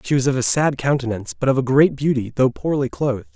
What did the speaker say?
She was of a sad countenance, but of a great beauty, though poorly clothed.